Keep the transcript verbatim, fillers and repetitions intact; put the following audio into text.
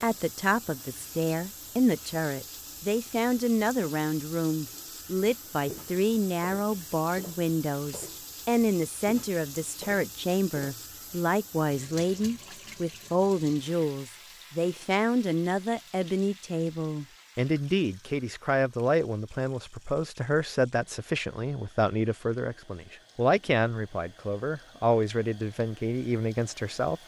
At the top of the stair, in the turret, they found another round room, lit by three narrow barred windows, and in the center of this turret chamber, likewise laden with gold and jewels, they found another ebony table. And indeed, Katie's cry of delight when the plan was proposed to her said that sufficiently, without need of further explanation. "Well, I can," replied Clover, always ready to defend Katie even against herself.